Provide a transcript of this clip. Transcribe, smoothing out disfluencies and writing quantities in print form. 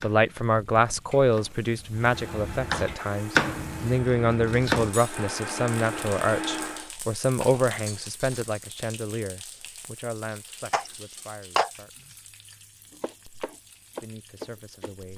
The light from our glass coils produced magical effects at times, lingering on the wrinkled roughness of some natural arch, or some overhang suspended like a chandelier, which our lamps flexed with fiery sparks. Beneath the surface of the waves,